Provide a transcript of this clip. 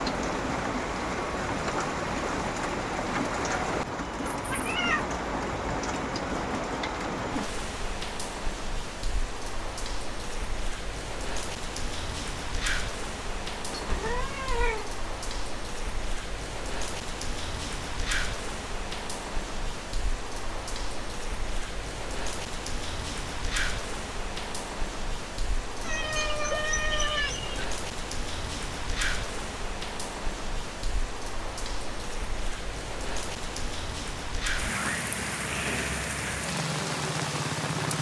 (no speech)